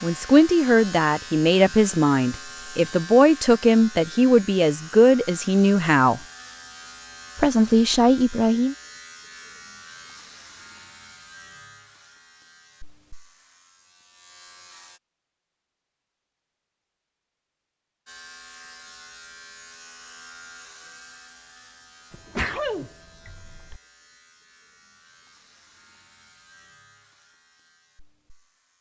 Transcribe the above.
When Squinty heard that, he made up his mind. If the boy took him, that he would be as good as he knew how. Presently, Shy Ibrahim